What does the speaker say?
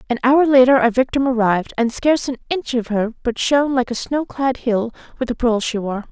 An hour later our victim arrived, and scarce an inch of her but shone like a snow-clad hill with the pearls she wore.